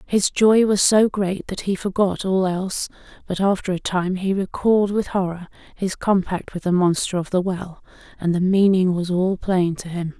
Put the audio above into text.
His joy was so great that he forgot all else, but after a time he recalled with horror his compact with the monster of the well, and the meaning was all plain to him.